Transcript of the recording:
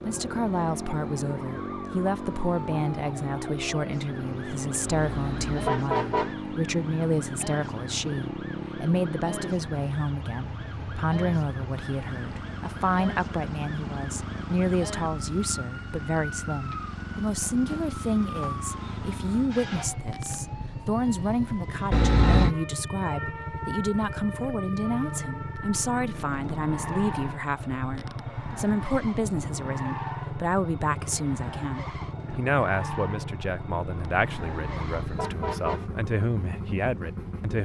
Mr. Carlyle's part was over. He left the poor band exiled to a short interview with his hysterical and tearful mother, Richard nearly as hysterical as she, and made the best of his way home again, pondering over what he had heard. A fine, upright man he was, nearly as tall as you, sir, but very slim. The most singular thing is, if you witnessed this, Thorne's running from the cottage in the manner you describe, that you did not come forward and denounce him. I'm sorry to find that I must leave you for half an hour. Some important business has arisen, but I will be back as soon as I can. He now asked what Mr. Jack Maldon had actually written in reference to himself, and to whom he had written, and to